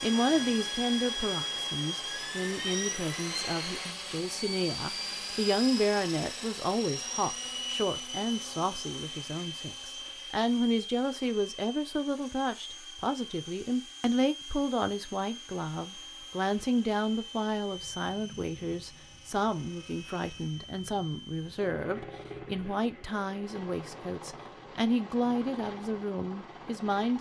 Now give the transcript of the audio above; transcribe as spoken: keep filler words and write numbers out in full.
In one of these tender paroxysms, when in the presence of Dulcinea, the young baronet was always hot, short, and saucy with his own sex, and when his jealousy was ever so little touched, positively, and Lake pulled on his white glove, glancing down the file of silent waiters, some looking frightened and some reserved, in white ties and waistcoats, and he glided out of the room, his mind